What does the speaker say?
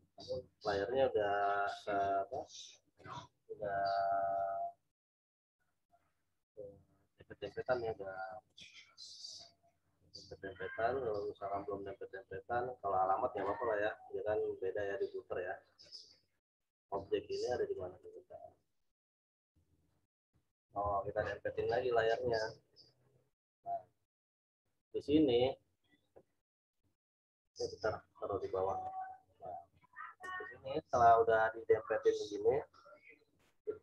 layarnya udah dempet-dempetan ya, udah dempet-dempetan. Kalau misalkan belum dempet-dempetan, kalau alamat ya apa lah ya, dia kan beda ya di router ya. Objek ini ada di mana kita? Oh, kita dempetin lagi layarnya. Nah, di sini kita taruh di bawah. Nah, di sini setelah udah didempetin begini,